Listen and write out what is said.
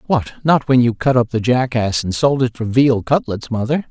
What, not when you cut up the jackass and sold it for veal cutlets, Mother?